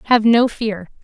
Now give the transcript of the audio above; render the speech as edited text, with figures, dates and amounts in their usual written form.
Have no fear.